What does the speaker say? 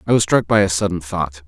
I was struck by a sudden thought.